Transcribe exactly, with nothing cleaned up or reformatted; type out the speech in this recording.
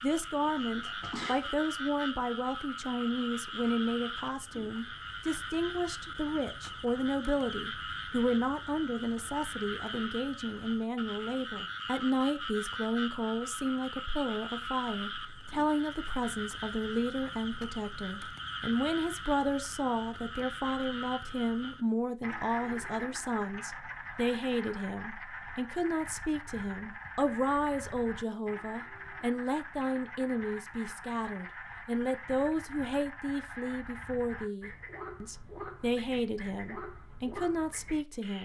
This garment, like those worn by wealthy Chinese when in native costume, distinguished the rich or the nobility, who were not under the necessity of engaging in manual labor. At night, these glowing coals seemed like a pillar of fire, telling of the presence of their leader and protector. And when his brothers saw that their father loved him more than all his other sons, they hated him, and could not speak to him. Arise, O Jehovah, and let thine enemies be scattered, and let those who hate thee flee before thee. They hated him, and could not speak to him.